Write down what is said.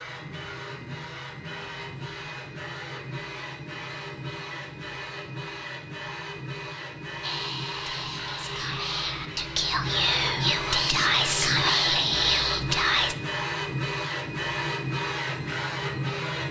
To kill you, you will die slowly. You will die.